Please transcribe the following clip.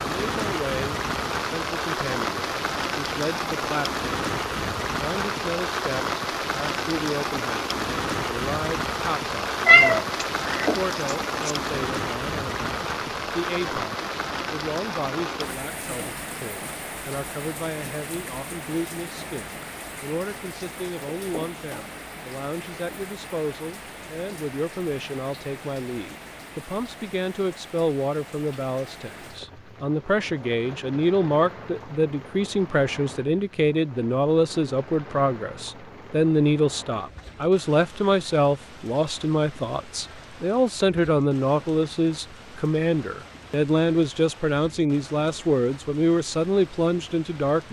made my way to the central companion, which led to the platform, climbed its metal steps, passed through the open hatchway, and arrived topside. Porto, Ponce went on about. The APOC, with long bodies that lack pelvic support, and are covered by a heavy, often glutinous skin. An order consisting of only one family. The lounge is at your disposal, and with your permission, I'll take my leave. The pumps began to expel water from the ballast tanks. On the pressure gauge, a needle marked the decreasing pressures that indicated the Nautilus's upward progress. Then the needle stopped. I was left to myself, lost in my thoughts. They all centered on the Nautilus's commander. Ned Land was just pronouncing these last words when we were suddenly plunged into darkness.